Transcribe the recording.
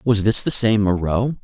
Was this the same Moreau?